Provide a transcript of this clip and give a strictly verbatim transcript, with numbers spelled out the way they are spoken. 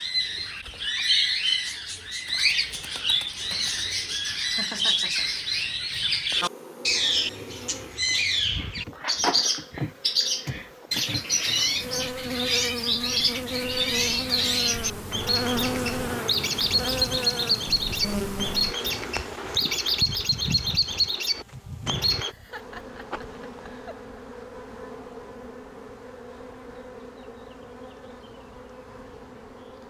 (no speech)